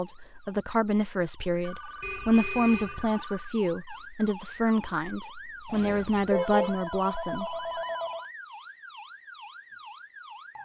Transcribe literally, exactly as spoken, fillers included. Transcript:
of the Carboniferous period, when the forms of plants were few, and of the fern kind, when there was neither bud nor blossom.